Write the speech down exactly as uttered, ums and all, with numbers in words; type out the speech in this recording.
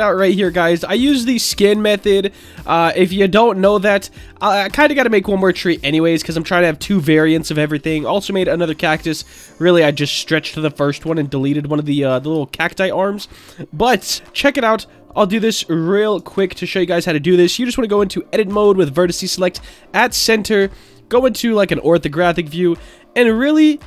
out right here, guys. I use the skin method. Uh, if you don't know that, I, I kind of got to make one more tree anyways, because I'm trying to have two variants of everything. Also made another cactus. Really, I just stretched to the first one and deleted one of the, uh, the little cacti arms. But check it out. I'll do this real quick to show you guys how to do this. You just want to go into edit mode with vertices select at center. Go into like an orthographic view and really